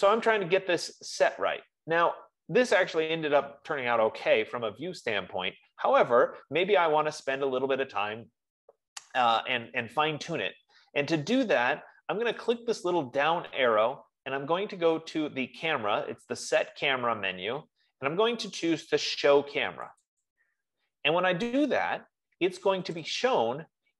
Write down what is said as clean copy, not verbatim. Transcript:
So I'm trying to get this set right. Now, this actually ended up turning out okay from a view standpoint. However, maybe I want to spend a little bit of time and fine tune it. And to do that, I'm going to click this little down arrow and I'm going to go to the camera. It's the set camera menu. And I'm going to choose to show camera. And when I do that, it's going to be shown